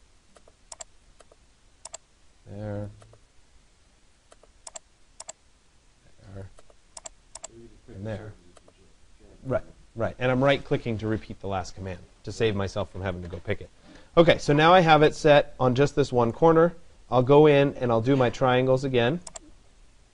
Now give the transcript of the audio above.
There. And there. Right, right. And I'm right-clicking to repeat the last command to save myself from having to go pick it. OK, so now I have it set on just this one corner. I'll go in and I'll do my triangles again.